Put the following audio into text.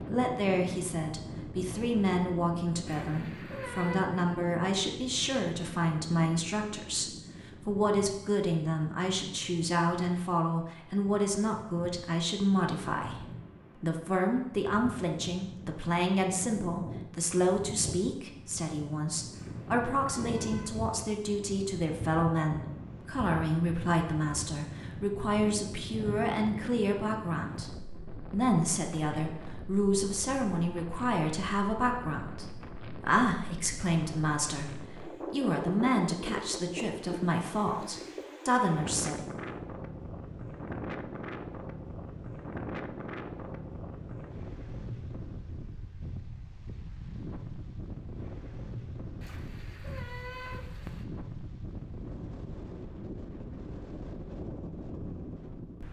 "Let there," he said, "be 3 men walking together. From that number I should be sure to find my instructors. For what is good in them I should choose out and follow, and what is not good I should modify. The firm, the unflinching, the plain and simple, the slow to speak, steady ones, are approximating towards their duty to their fellow men. Coloring," replied the master, "requires a pure and clear background." "Then," said the other, "rules of ceremony require to have a background." "Ah," exclaimed the master, "you are the man to catch the drift of my thought." Southerners say.